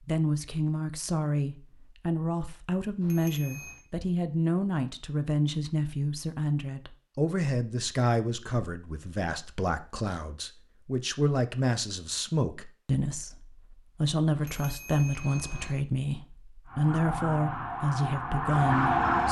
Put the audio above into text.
Then was King Mark sorry, and wroth out of measure, that he had no knight to revenge his nephew Sir Andred. Overhead the sky was covered with vast black clouds, which were like masses of smoke. Dennis, I shall never trust them that once betrayed me, and therefore, as ye have begun,